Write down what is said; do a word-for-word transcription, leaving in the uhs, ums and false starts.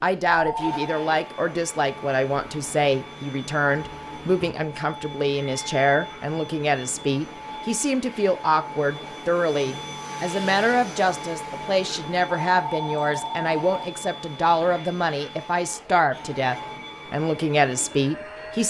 I doubt if you'd either like or dislike what I want to say, he returned, moving uncomfortably in his chair and looking at his feet. He seemed to feel awkward, thoroughly. As a matter of justice, the place should never have been yours, and I won't accept a dollar of the money if I starve to death. And looking at his feet, he